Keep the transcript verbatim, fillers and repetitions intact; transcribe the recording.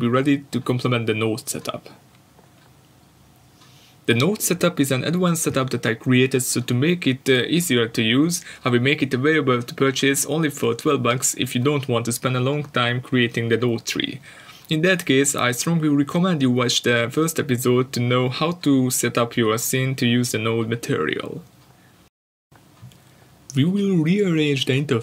be ready to complement the node setup. The node setup is an advanced setup that I created so to make it uh, easier to use. I will make it available to purchase only for twelve bucks if you don't want to spend a long time creating the node tree. In that case, I strongly recommend you watch the first episode to know how to set up your scene to use the node material. We will rearrange the interface